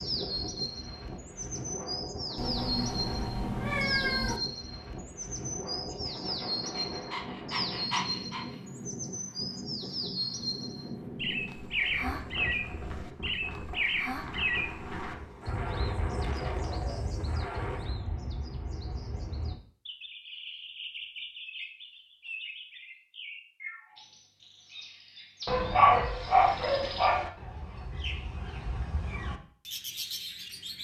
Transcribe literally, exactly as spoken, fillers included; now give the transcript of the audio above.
(no speech)